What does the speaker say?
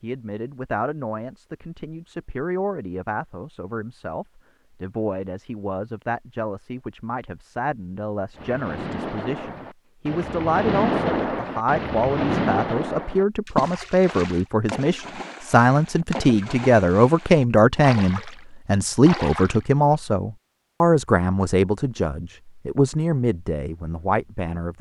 He admitted without annoyance the continued superiority of Athos over himself, devoid as he was of that jealousy which might have saddened a less generous disposition. He was delighted also that the high qualities of Athos appeared to promise favorably for his mission. Silence and fatigue together overcame D'Artagnan, and sleep overtook him also. As far as Graham was able to judge, it was near midday when the white banner of